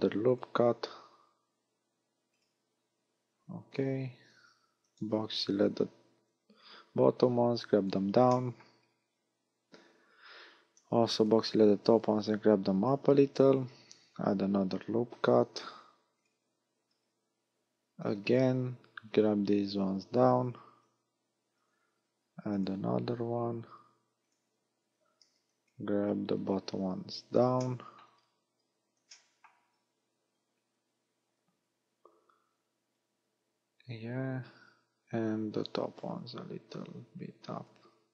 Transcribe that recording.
the loop cut. Okay, box, select the bottom ones, grab them down. Also box, select the top ones and grab them up a little. Add another loop cut. Again, grab these ones down. Add another one. Grab the bottom ones down. Yeah, and the top ones a little bit up.